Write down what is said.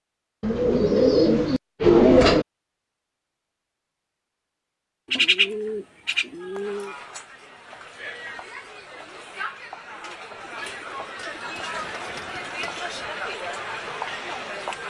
(no speech)